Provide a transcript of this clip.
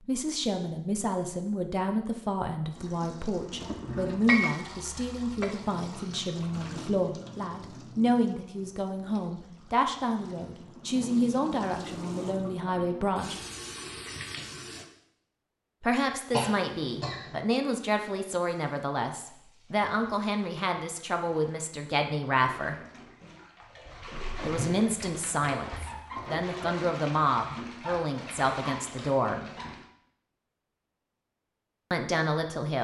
Mrs. Sherman and Miss Allison were down at the far end of the wide porch, where the moonlight was stealing through the vines and shimmering on the floor. Lad, knowing that he was going home, dashed down the road, choosing his own direction on the lonely highway branch. Perhaps this might be, but Nan was dreadfully sorry nevertheless, that Uncle Henry had this trouble with Mr. Gedney Raffer. There was an instant's silence, then the thunder of the mob, hurling itself against the door. Went down a little hill.